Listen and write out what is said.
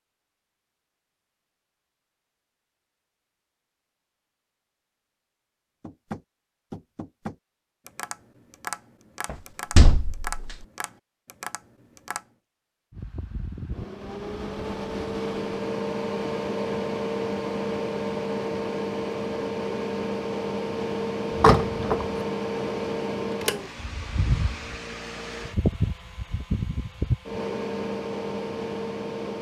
(no speech)